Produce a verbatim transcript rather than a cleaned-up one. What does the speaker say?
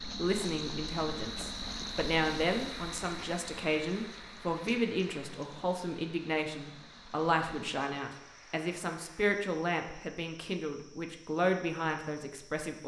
listening intelligence, but now and then, on some just occasion, for vivid interest or wholesome indignation, a light would shine out, as if some spiritual lamp had been kindled which glowed behind those expressive